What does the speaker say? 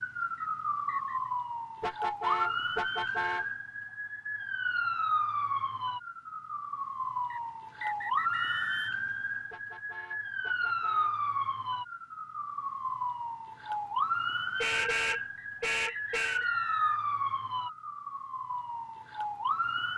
(no speech)